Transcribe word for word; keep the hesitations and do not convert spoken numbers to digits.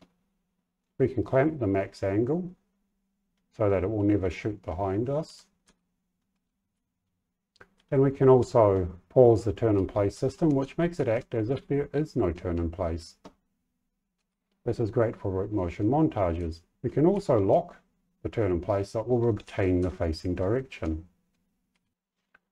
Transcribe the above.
We can clamp the max angle so that it will never shoot behind us. And we can also pause the turn in place system, which makes it act as if there is no turn in place. This is great for rope motion montages. We can also lock the turn in place so it will retain the facing direction.